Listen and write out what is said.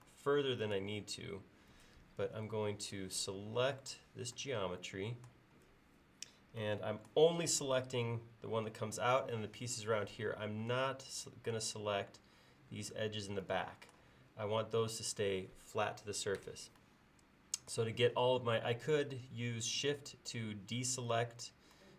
further than I need to, but I'm going to select this geometry, and I'm only selecting the one that comes out and the pieces around here. I'm not going to select these edges in the back. I want those to stay flat to the surface. So to get all of my, I could use Shift to deselect